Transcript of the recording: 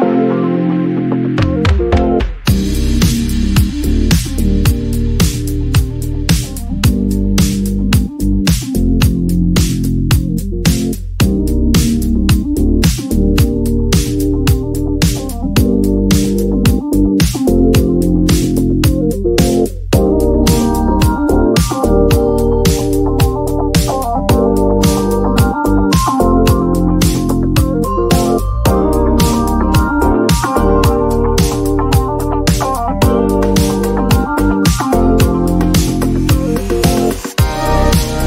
(no speech)